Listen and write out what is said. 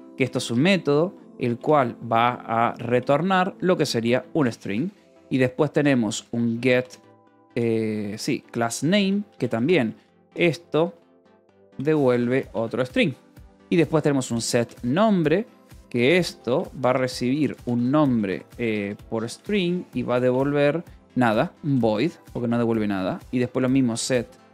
que esto es un método el cual va a retornar lo que sería un string. Y después tenemos un get class name, que también esto devuelve otro string. Y después tenemos un set nombre, que esto va a recibir un nombre por string y va a devolver nada, un void, porque no devuelve nada. Y después lo mismo set